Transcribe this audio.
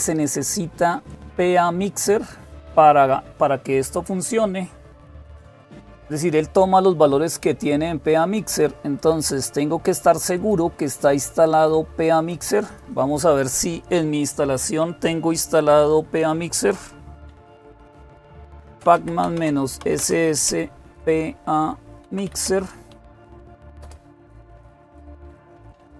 Se necesita PA Mixer para que esto funcione. Es decir, él toma los valores que tiene en PA Mixer. Entonces tengo que estar seguro que está instalado PA Mixer. Vamos a ver si en mi instalación tengo instalado PA Mixer. Pacman-ss PA Mixer.